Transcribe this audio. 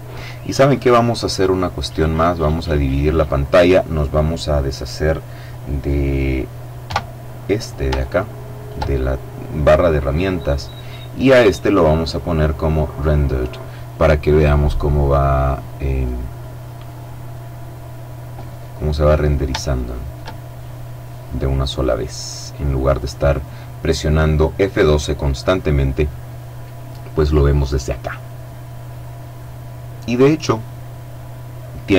Y saben que vamos a hacer una cuestión más, vamos a dividir la pantalla, nos vamos a deshacer de este de acá, de la barra de herramientas, y a este lo vamos a poner como rendered, para que veamos cómo va cómo se va renderizando de una sola vez, en lugar de estar presionando F12 constantemente, pues lo vemos desde acá. Y de hecho